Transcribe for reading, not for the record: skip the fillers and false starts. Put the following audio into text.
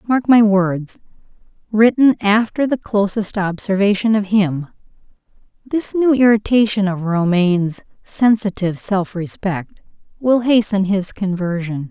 Mark my words, written after the closest observation of him. This new irritation of Romaine's sensitive self-respect will hasten his conversion.